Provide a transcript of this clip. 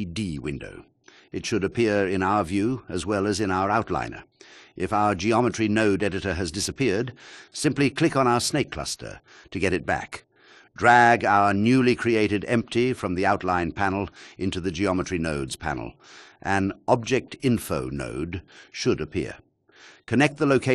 D window. It should appear in our view as well as in our outliner. If our geometry node editor has disappeared, simply click on our snake cluster to get it back. Drag our newly created empty from the outline panel into the geometry nodes panel. An Object Info node should appear. Connect the location